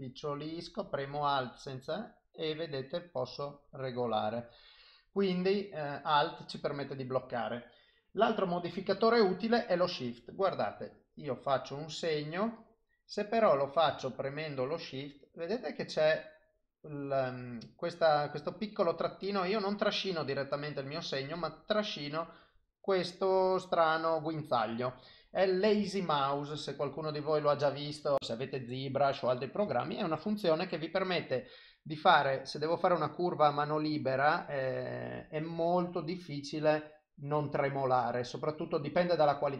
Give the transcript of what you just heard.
Picciolisco, premo Alt senza e vedete posso regolare. Quindi Alt ci permette di bloccare. L'altro modificatore utile è lo Shift. Guardate, io faccio un segno, se però lo faccio premendo lo Shift, vedete che c'è questo piccolo trattino. Io non trascino direttamente il mio segno, ma trascino questo strano guinzaglio. È il Lazy Mouse, se qualcuno di voi lo ha già visto, se avete ZBrush o altri programmi, è una funzione che vi permette di fare, se devo fare una curva a mano libera, è molto difficile non tremolare, soprattutto dipende dalla qualità